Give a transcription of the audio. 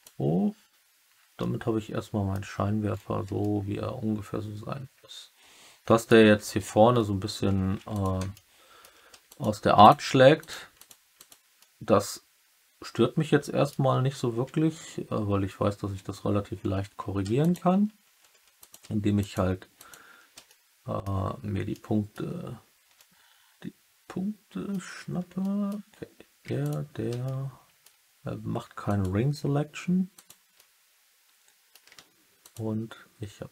So, damit habe ich erstmal meinen Scheinwerfer so, wie er ungefähr so sein muss. Dass der jetzt hier vorne so ein bisschen aus der Art schlägt, das stört mich jetzt erstmal nicht so wirklich, weil ich weiß, dass ich das relativ leicht korrigieren kann, indem ich halt mir die Punkte schnappe. Okay. Der macht keine Ring Selection und ich habe